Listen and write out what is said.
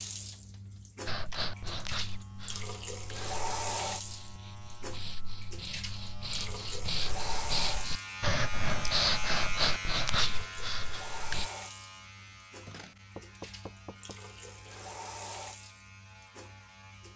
(no speech)